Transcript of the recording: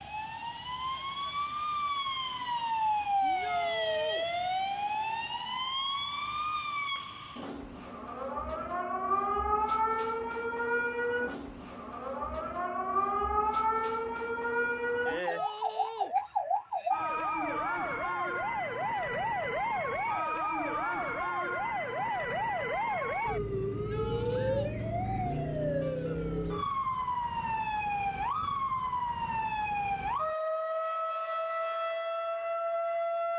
(no speech)